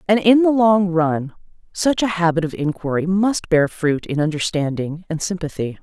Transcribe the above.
And in the long run, such a habit of inquiry must bear fruit in understanding and sympathy.